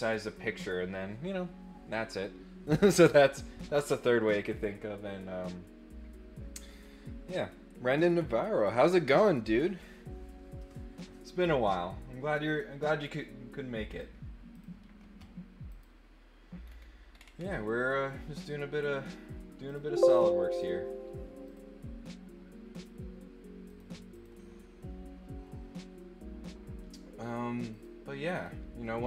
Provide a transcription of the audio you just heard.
size the picture, and then, you know, that's it. So that's the third way I could think of. And yeah, Brendan Navarro, how's it going, dude? It's been a while. I'm glad you could make it. Yeah, we're just doing a bit of SolidWorks here. But yeah, you know,